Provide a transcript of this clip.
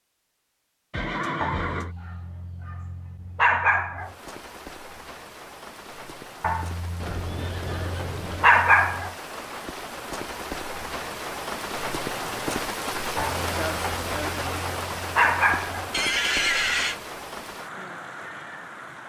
(no speech)